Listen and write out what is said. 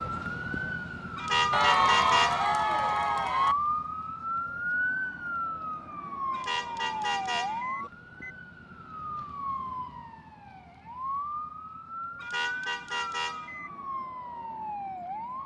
(no speech)